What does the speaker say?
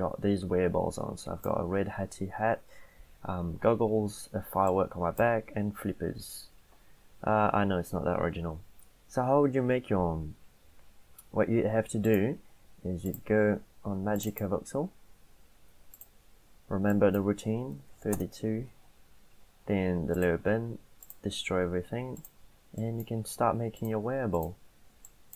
Got these wearables on, so I've got a Red Hattie hat, goggles, a firework on my back, and flippers. I know it's not that original. So how would you make your own? What you have to do is you'd go on Magic of Voxel, remember the routine, 32, then the little bin, destroy everything, and you can start making your wearable.